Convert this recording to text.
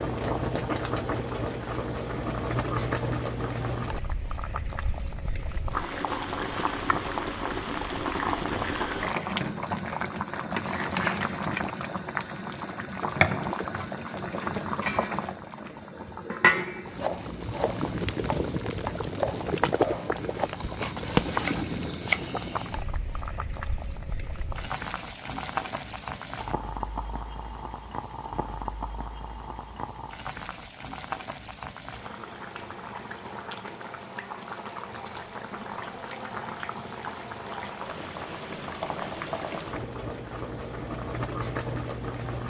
(no speech)